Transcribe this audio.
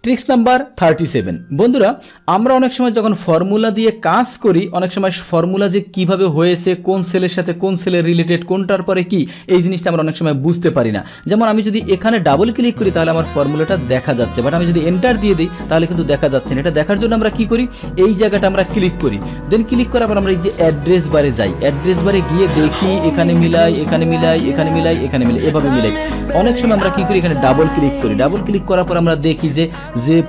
Tricks number 37 বন্ধুরা, আমরা অনেক সময় যখন ফর্মুলা দিয়ে কাজ করি, অনেক সময় ফর্মুলা যে কিভাবে হয়েছে, কোন সেলের সাথে কোন সেলের রিলেটেড, কোনটার পরে কি, এই জিনিসটা আমরা অনেক সময় বুঝতে পারি না। যেমন আমি যদি এখানে ডাবল ক্লিক করি তাহলে আমার ফর্মুলাটা দেখা যাচ্ছে, বাট আমি যদি এন্টার দিয়ে দিই তাহলে কিন্তু দেখা যাচ্ছে না। এটা দেখার জন্য আমরা কি করি, এই জায়গাটা আমরা ক্লিক করি, দেন ক্লিক করার পর আমরা এই যে অ্যাড্রেস বারে যাই, অ্যাড্রেস বারে গিয়ে দেখি এখানে মিলাই, এখানে মিলাই, এখানে মিলাই, এখানে মিলাই, এভাবে মিলাই। অনেক সময় আমরা কি করি, এখানে ডাবল ক্লিক করি, ডাবল ক্লিক করার পর আমরা দেখি যে